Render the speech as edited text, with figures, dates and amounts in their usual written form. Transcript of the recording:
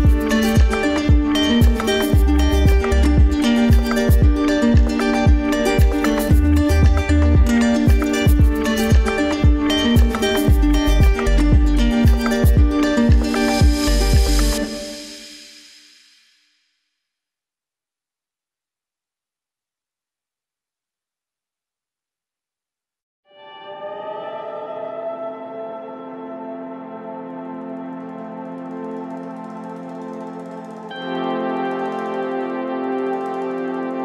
(no speech)